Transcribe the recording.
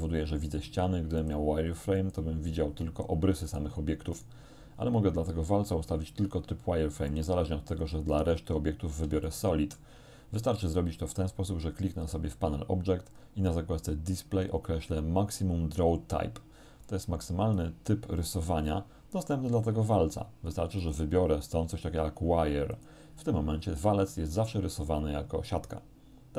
powoduje, że widzę ściany. Gdybym miał wireframe, to bym widział tylko obrysy samych obiektów, ale mogę dlatego w walce ustawić tylko tryb wireframe, niezależnie od tego, że dla reszty obiektów wybiorę solid. Wystarczy zrobić to w ten sposób, że kliknę sobie w panel Object i na zakładce Display określę Maximum Draw Type. To jest maksymalny typ rysowania dostępny dla tego walca. Wystarczy, że wybiorę stąd coś takiego jak wire. W tym momencie walec jest zawsze rysowany jako siatka.